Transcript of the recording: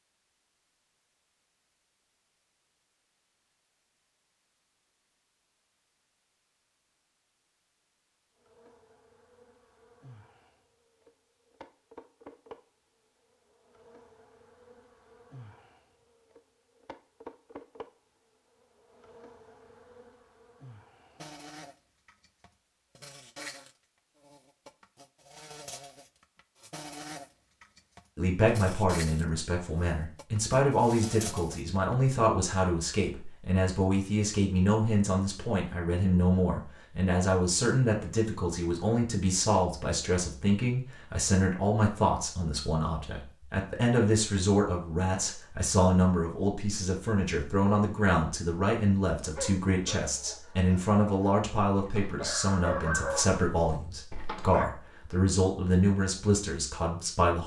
Lee begged my pardon in a respectful manner. In spite of all these difficulties, my only thought was how to escape, and as Boethius gave me no hint on this point, I read him no more, and as I was certain that the difficulty was only to be solved by stress of thinking, I centered all my thoughts on this one object. At the end of this resort of rats, I saw a number of old pieces of furniture thrown on the ground to the right and left of two great chests, and in front of a large pile of papers sewn up into separate volumes. Gar, the result of the numerous blisters caused by the